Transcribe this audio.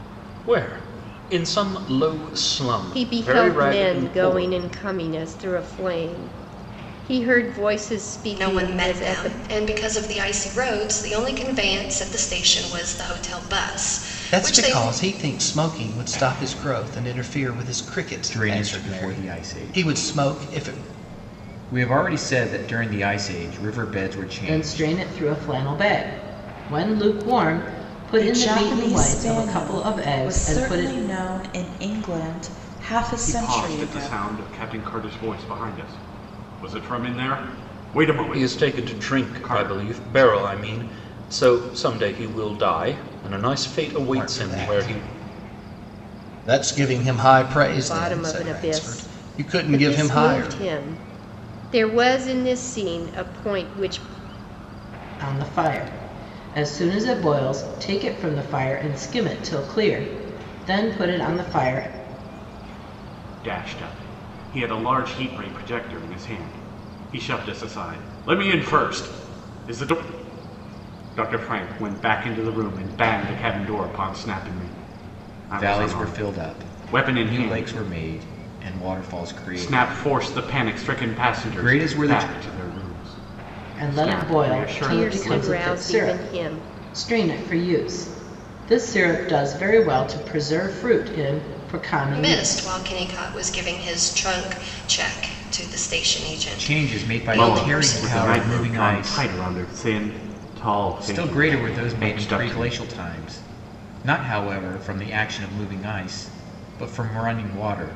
Where? In some low slum. He beheld men going and coming as through a flame. He heard voices speaking. No one met them, and because of the icy roads, the only conveyance at the station was the hotel bus. That's because he thinks smoking would stop his growth and interfere with his cricket. Drainage before the Ice Age. He would smoke if it... We have already said that during the Ice Age, river beds were changed. And strain it through a flannel bag. When lukewarm, put in the beaten whites of a couple of eggs and put it... was certainly known in England half a century ago. He paused at the sound of Captain Carter's voice behind us. Was it from in there? Wait a moment. He is taken to drink, Carter. I believe. Beryl, I mean. So someday he will die, and a nice fate awaits him where he... That's giving him high praise, then, said Ransford. You couldn't give him higher. There was in this scene a point which... On the fire. As soon as it boils, take it from the fire and skim it till clear. Then put it on the fire. Dashed up. He had a large heat ray projector in his hand. He shoved us aside. Let me in first. Is the door... Dr. Frank went back into the room and banged the cabin door upon snapping me. Valleys were filled up. Weapon in hand. New lakes were made, and waterfalls created. Snap forced the panic-stricken passengers back to their rooms. And let it boil till it becomes a thick syrup. Strain it for use. This syrup does very well to preserve fruit in for common use. While Kennicott was giving his trunk check to the station agent. Changes made by the tearing power of moving ice. Tighter on their thin, tall. Still greater were those made in pre-glacial times. Not, however, from the action of moving ice, but from running water.